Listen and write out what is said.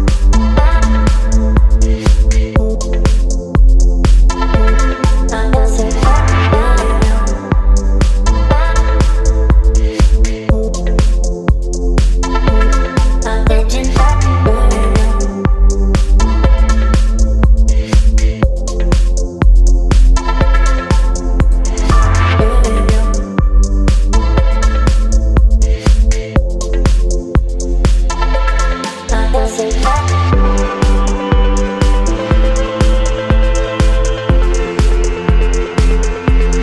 (no speech)